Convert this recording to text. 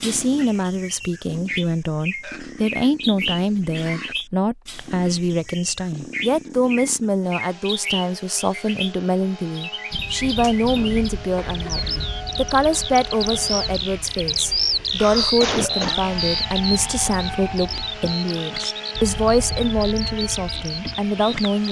You see, in a manner of speaking, he went on, there ain't no time there, not as we reckon's time. Yet though Miss Milner at those times was softened into melancholy, she by no means appeared unhappy. The colour spread over Sir Edward's face. Dorriforth was confounded, and Mr. Sandford looked enraged. His voice involuntarily softened, and without knowing